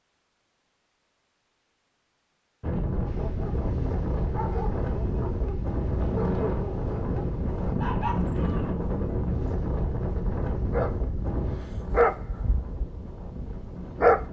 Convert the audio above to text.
(no speech)